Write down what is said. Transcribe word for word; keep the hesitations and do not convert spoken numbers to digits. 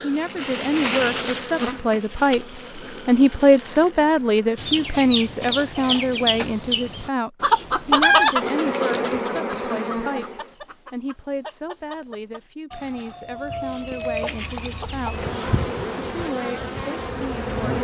He never did any work except play the pipes, and he played so badly that few pennies ever found their way into his pouch. He never did any work except play the pipes, and he played so badly that few pennies ever found their way into his pouch. Accumulate a